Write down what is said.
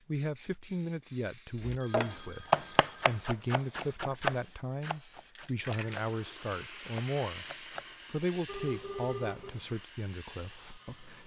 We have 15 minutes yet to win or lose with, and to gain the cliff top in that time, we shall have an hour's start, or more, for they will take all that to search the undercliff.